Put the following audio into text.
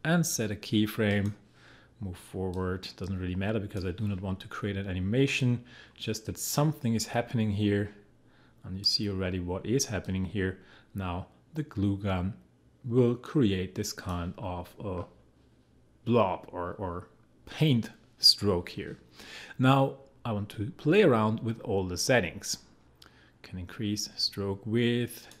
and set a keyframe. Move forward, doesn't really matter because I do not want to create an animation, just that something is happening here. And you see already what is happening here. Now the glue gun will create this kind of a blob or paint stroke here. Now I want to play around with all the settings. Can increase stroke width,